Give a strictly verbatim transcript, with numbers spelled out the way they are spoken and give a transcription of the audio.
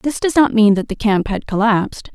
This does not mean that the camp had collapsed.